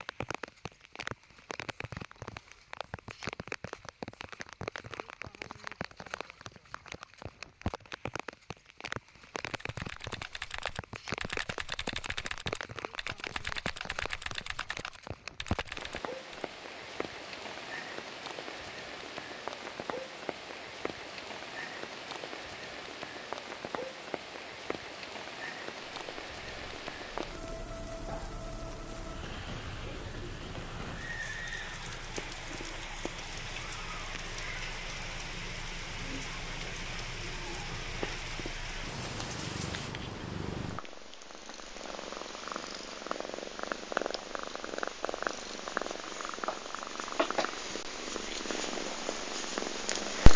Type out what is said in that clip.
(no speech)